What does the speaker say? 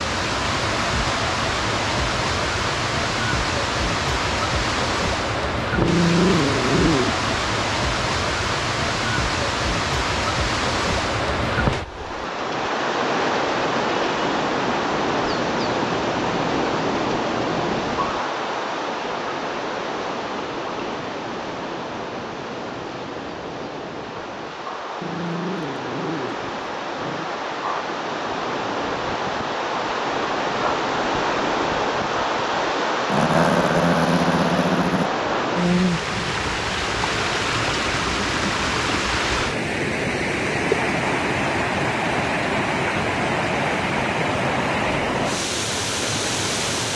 (no speech)